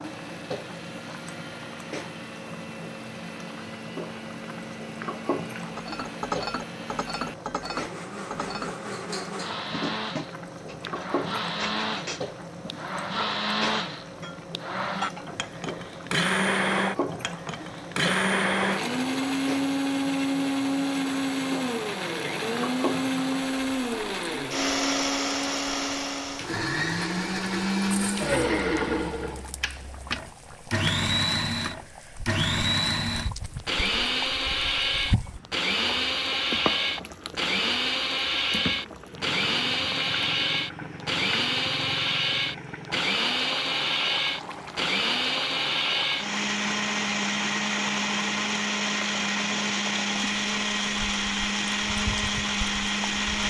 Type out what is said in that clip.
(no speech)